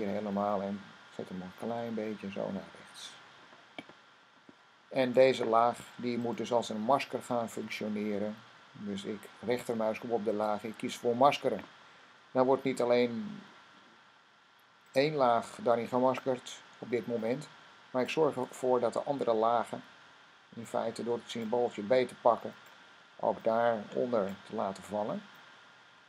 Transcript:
Heel normaal en zet hem een klein beetje zo naar rechts. En deze laag die moet dus als een masker gaan functioneren. Dus ik rechtermuis kom op de laag, ik kies voor maskeren. Dan wordt niet alleen één laag daarin gemaskerd op dit moment, maar ik zorg ervoor dat de andere lagen, in feite door het symbooltje B te pakken, ook daaronder te laten vallen.